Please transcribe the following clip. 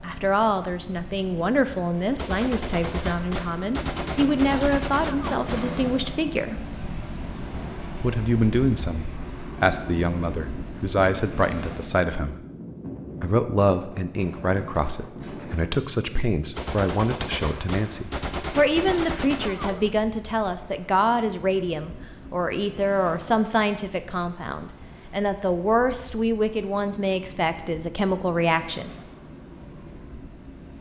After all, there's nothing wonderful in this. Language type is not uncommon. He would never have thought himself a distinguished figure. What have you been doing, son? Asked the young mother, whose eyes had brightened at the sight of him. I wrote love in ink right across it, and I took such pains, for I wanted to show it to Nancy. For even the preachers have begun to tell us that God is radium, or ether, or some scientific compound, and that the worst we wicked ones may expect is a chemical reaction.